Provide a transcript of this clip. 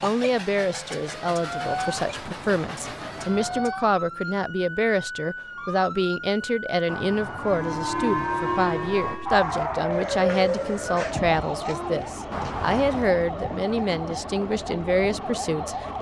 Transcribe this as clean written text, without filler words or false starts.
Only a barrister is eligible for such preferments, and Mr. Micawber could not be a barrister without being entered at an Inn of Court as a student for 5 years. The subject on which I had to consult Traddles was this. I had heard that many men distinguished in various pursuits